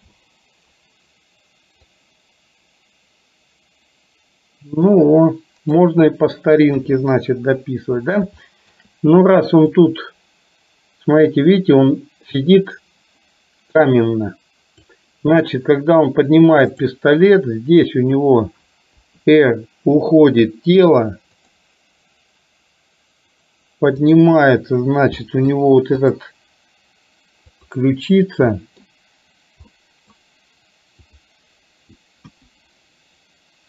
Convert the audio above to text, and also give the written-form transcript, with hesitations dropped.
Ну, можно и по старинке, значит, дописывать, да? Ну, раз он тут, смотрите, видите, он сидит каменно. Значит, когда он поднимает пистолет, здесь у него уходит тело. Поднимается, значит, у него вот этот ключица.